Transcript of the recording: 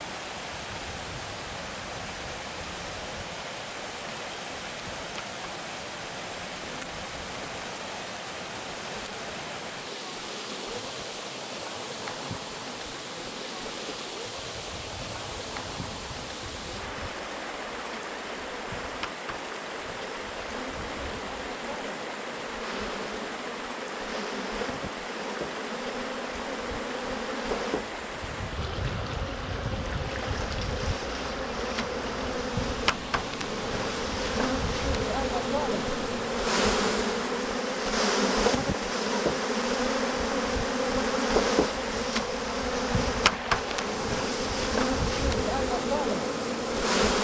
(no speech)